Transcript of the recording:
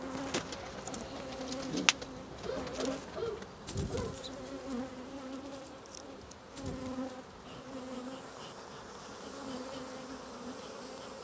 (no speech)